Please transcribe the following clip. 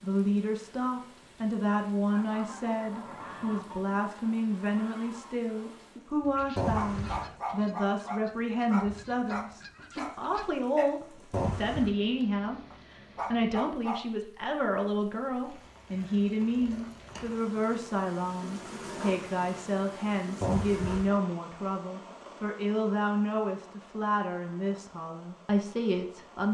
The leader stopped, and to that one I said, who was blaspheming vehemently still, "Who art thou, that thus reprehendest others?" She's awfully old, 70 anyhow, and I don't believe she was ever a little girl. And he to me, for the reverse Cylon, "Take thyself hence, and give me no more trouble, for ill thou knowest to flatter in this hollow." I say it